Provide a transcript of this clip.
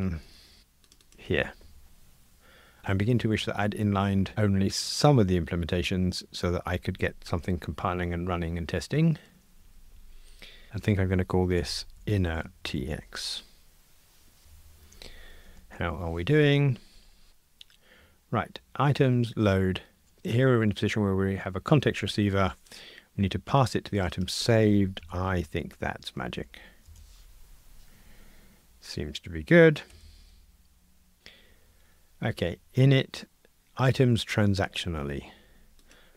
here. I begin to wish that I'd inlined only some of the implementations so that I could get something compiling and running and testing. I think I'm going to call this inner TX. How are we doing? Right, items load. Here we're in a position where we have a context receiver. We need to pass it to the item saved. I think that's magic. Seems to be good. Okay, init items transactionally.